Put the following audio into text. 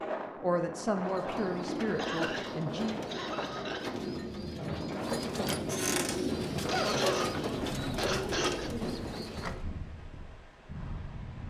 or that some more purely spiritual and